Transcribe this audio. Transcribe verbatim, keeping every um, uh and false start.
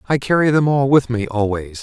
I carry them all with me always.